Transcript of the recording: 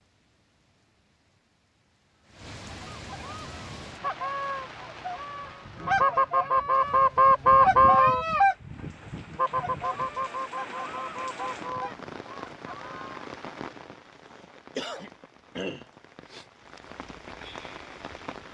(no speech)